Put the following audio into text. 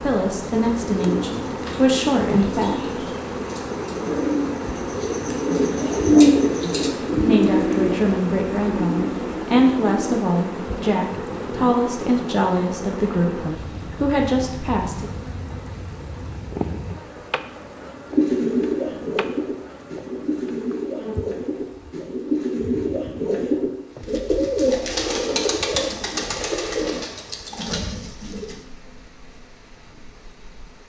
Phyllis, the next in age, was short and fat. Named after a German great-grandfather, and last of all, Jack, tallest and jolliest of the group, who had just passed